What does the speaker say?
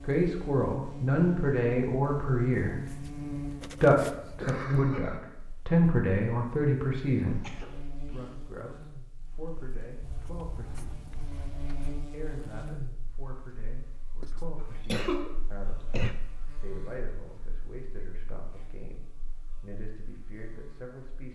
Gray squirrel, none per day or per year. Duck, wood duck, 10 per day or 30 per season. Ruffed grouse, 4 per day, 12 per season. Heron rabbit, 4 per day or 12 per season. State of Idaho has wasted her stock of game, and it is to be feared that several species